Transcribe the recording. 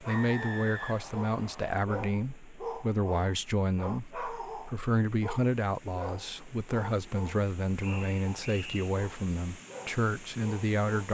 They made their way across the mountains to Aberdeen, where their wives joined them, preferring to be hunted outlaws with their husbands rather than to remain in safety away from them. Church into the outer